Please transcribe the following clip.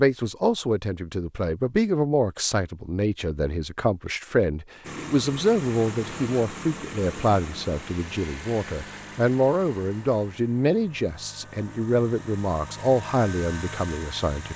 Bates was also attentive to the play, but being of a more excitable nature than his accomplished friend, it was observable that he more frequently applied himself to the gin and water, and moreover indulged in many jests and irrelevant remarks, all highly unbecoming a scientific